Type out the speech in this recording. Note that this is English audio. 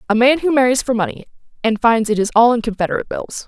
A man who marries for money and finds it is all in Confederate bills.